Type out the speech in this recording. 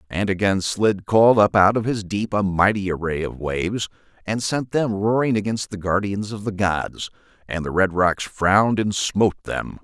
and again Slid called up out of his deep a mighty array of waves, and sent them roaring against the guardians of the gods, and the red rocks frowned and smote them.